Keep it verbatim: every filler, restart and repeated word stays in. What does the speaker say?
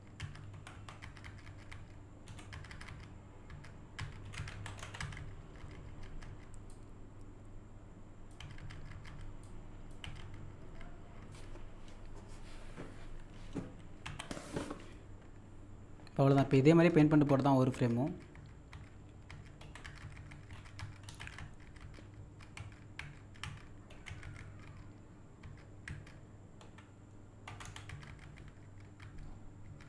அவ்வளோதான். இப்போ இதே மாதிரி பெயிண்ட் பண்ணிட்டு போட்டு தான் ஒரு ஃப்ரேமும்.